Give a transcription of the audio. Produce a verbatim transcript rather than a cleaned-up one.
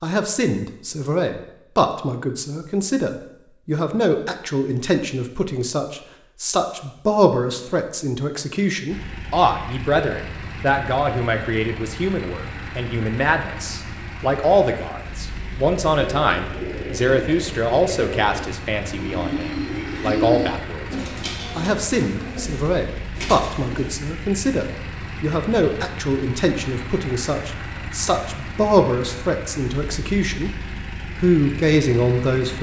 I have sinned, c'est vrai. But, my good sir, consider. You have no actual intention of putting such, such barbarous threats into execution. Ah, ye brethren, that God whom I created was human work, and human madness, like all the gods. Once on a time, Zarathustra also cast his fancy beyond man, like all backwoodsmen. I have sinned, c'est vrai. But, my good sir, consider. You have no actual intention of putting such, such barbarous threats into execution. Who, gazing on those